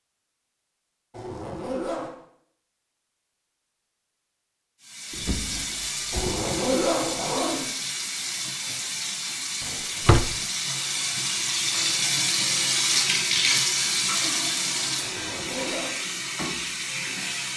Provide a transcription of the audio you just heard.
(no speech)